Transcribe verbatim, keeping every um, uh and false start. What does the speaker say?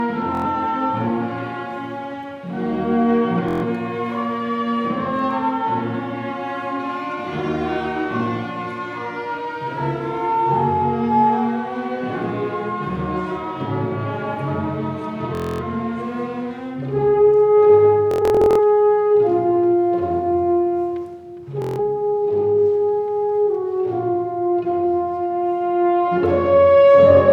(no speech)